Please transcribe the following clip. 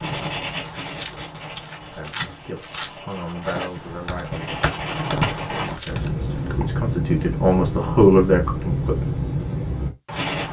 and gilt hung on barrels of reliable utensils, which constituted almost the whole of their cooking equipment.